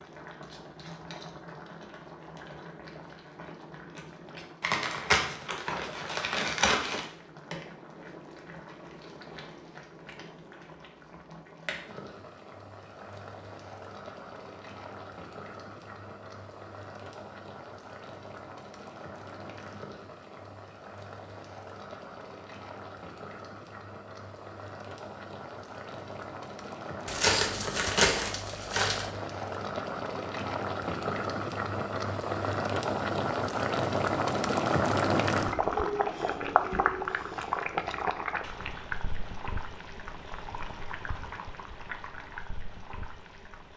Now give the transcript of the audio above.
(no speech)